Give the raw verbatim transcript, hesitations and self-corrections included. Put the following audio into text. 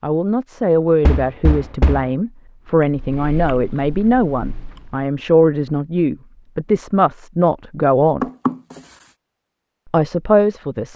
I will not say a word about who is to blame. For anything I know, it may be no one. I am sure it is not you. But this must not go on. I suppose for this